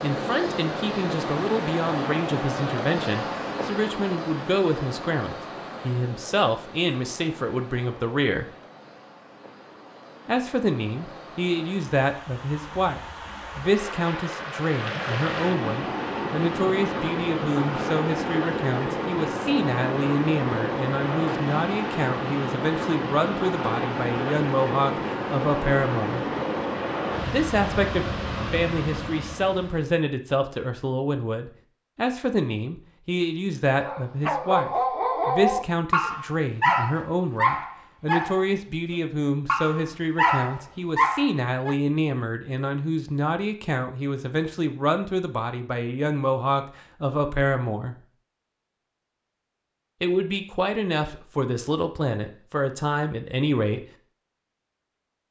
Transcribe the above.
In front and keeping just a little beyond the range of his intervention, Sir Richmond would go with Miss Grammont. He himself and Miss Seyffert would bring up the rear. As for the name, he had used that of his wife, Viscountess Drake, in her own way, a notorious beauty of whom, so history recounts, he was senilely enamoured, and on whose naughty account he was eventually run through the body by a young Mohawk of a paramour. This aspect of family history seldom presented itself to Ursula Winwood. As for the name, he had used that of his wife, Viscountess Drake, in her own way, a notorious beauty of whom, so history recounts, he was senilely enamoured, and on whose naughty account he was eventually run through the body by a young Mohawk of a paramour. It would be quite enough for this little planet, for a time at any rate,